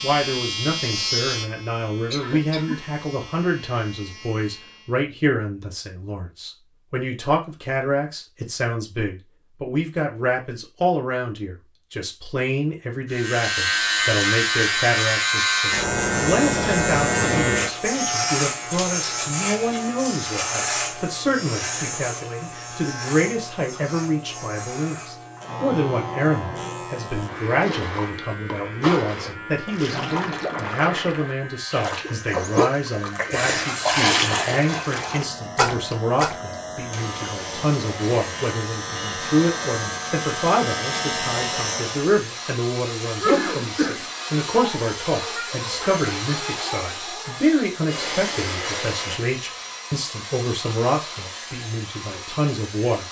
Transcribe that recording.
Why, there was nothing, sir, in that Nile River we hadn't tackled 100 times as boys right here in the St. Lawrence. When you talk of cataracts, it sounds big, but we've got rapids all around here. Just plain, everyday rapids that'll make their cataracts look silly. The last 10,000 year expansion would have brought us to no one knows what height, but certainly, we calculated, to the greatest height ever reached by a balloonist. More than one aeronaut has been gradually overcome without realizing that he was in danger. And how shall the man decide as they rise on a glassy sea and hang for an instant over some rock pool, beaten into by tons of water, whether they can go through it or not? And for 5 hours, the tide conquers the river, and the water runs up from the sea. In the course of our talk, I discovered a mystic side, very unexpected in the professor's nature. Instant over some rock pool, beaten into by tons of water,